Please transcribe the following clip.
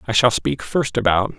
I shall speak first about